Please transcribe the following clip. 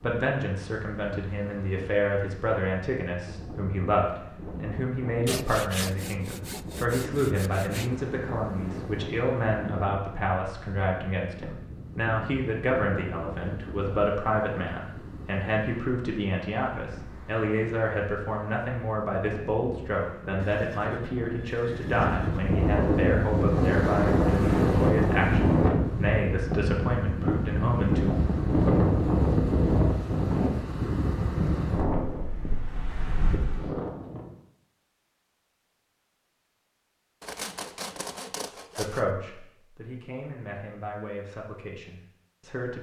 But vengeance circumvented him in the affair of his brother Antigonus, whom he loved, and whom he made his partner in the kingdom. For he slew him by the means of the calumnies which ill men about the palace contrived against him. Now he that governed the elephant was but a private man, and had he proved to be Antiochus, Eleazar had performed nothing more by this bold stroke than that it might appear he chose to die when he had the bare hope of thereby winning a glorious action. Nay, this disappointment proved an omen to him. Approach, that he came and met him by way of supplication. It's heard to